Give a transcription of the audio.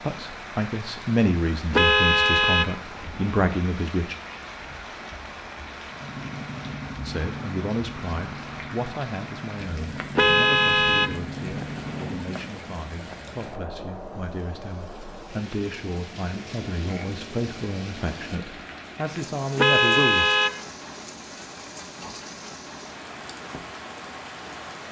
But I guess many reasons influenced his conduct in bragging of his riches. Said, and with honest pride, what I have is my own. Never trust the words here, or the nation of mine. God bless you, my dearest Emma, and be assured I am ever your most faithful and affectionate, as this army never will.